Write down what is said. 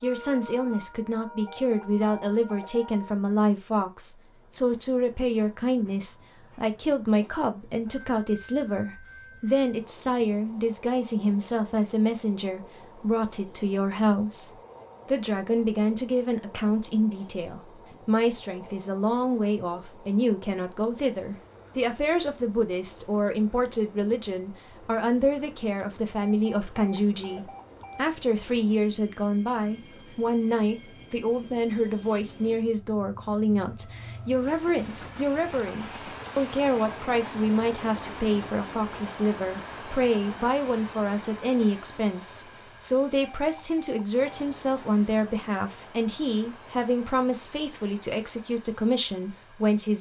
Your son's illness could not be cured without a liver taken from a live fox. So to repay your kindness, I killed my cub and took out its liver. Then its sire, disguising himself as a messenger, brought it to your house." The dragon began to give an account in detail. "My strength is a long way off, and you cannot go thither. The affairs of the Buddhist or imported religion are under the care of the family of Kanjuji." After 3 years had gone by, one night, the old man heard a voice near his door calling out, "Your Reverence! Your Reverence! Don't care what price we might have to pay for a fox's liver. Pray, buy one for us at any expense." So they pressed him to exert himself on their behalf, and he, having promised faithfully to execute the commission, went his